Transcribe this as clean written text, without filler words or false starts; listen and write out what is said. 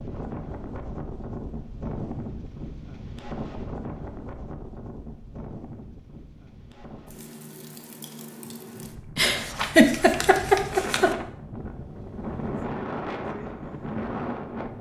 (no speech)